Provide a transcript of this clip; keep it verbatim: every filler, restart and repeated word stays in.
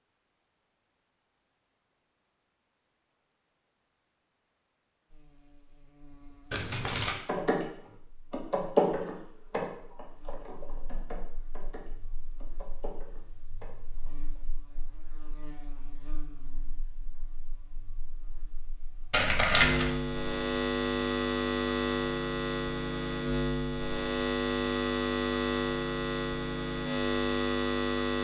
(no speech)